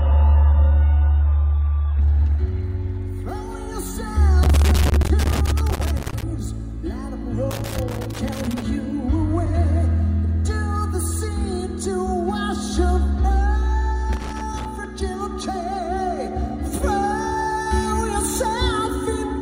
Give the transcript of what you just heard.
(no speech)